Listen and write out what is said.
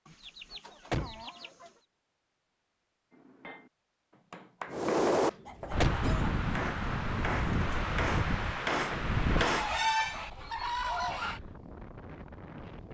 (no speech)